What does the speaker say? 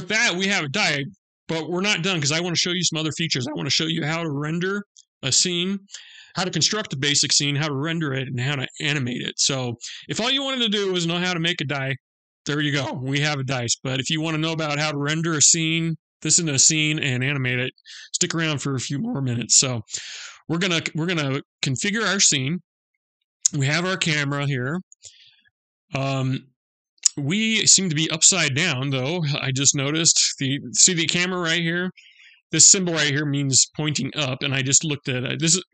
that, we have it died, but we're not done because I want to show you some other features. I want to show you how to render a scene, how to construct a basic scene, how to render it, and how to animate it. So if all you wanted to do was know how to make a die, there you go. We have a dice. But if you want to know about how to render a scene, this into a scene, and animate it, stick around for a few more minutes. So we're gonna configure our scene. We have our camera here. We seem to be upside down, though. I just noticed. See the camera right here? This symbol right here means pointing up, and I just looked at it.